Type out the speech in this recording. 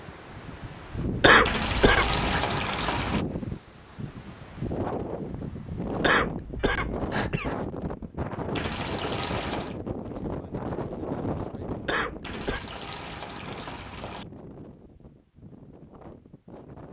(no speech)